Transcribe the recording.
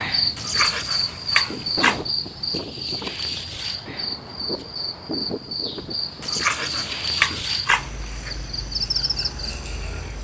(no speech)